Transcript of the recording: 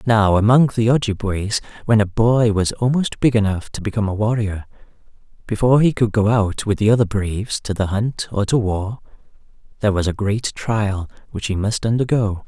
Now among the Ojibways, when a boy was almost big enough to become a warrior, before he could go out with the other braves to the hunt or to war, there was a great trial which he must undergo.